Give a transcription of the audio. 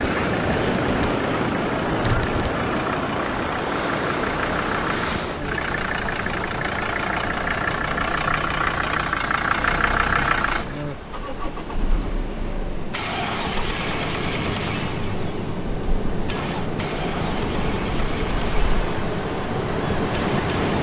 (no speech)